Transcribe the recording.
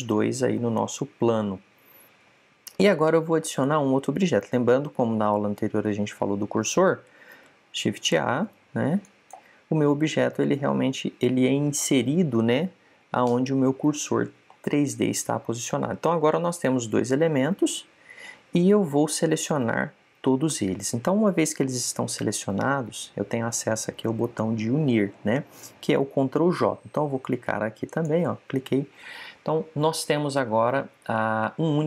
2 aí no nosso plano. E agora eu vou adicionar um outro objeto. Lembrando, como na aula anterior a gente falou do cursor, Shift A, né? O meu objeto ele realmente é inserido, né, aonde o meu cursor 3D está posicionado. Então agora nós temos 2 elementos e eu vou selecionar todos eles. Então, uma vez que eles estão selecionados, eu tenho acesso aqui ao botão de unir, né, que é o Ctrl J. Então eu vou clicar aqui também, ó, cliquei. Então nós temos agora um